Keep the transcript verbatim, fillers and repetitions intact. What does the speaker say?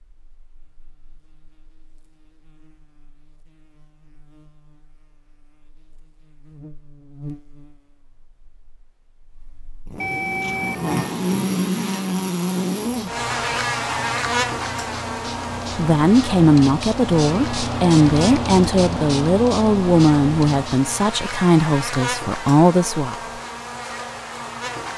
Then came a knock at the door, and there entered the little old woman who had been such a kind hostess for all this while.